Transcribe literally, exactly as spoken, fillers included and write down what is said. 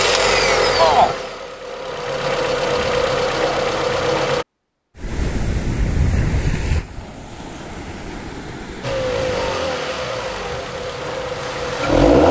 Oh!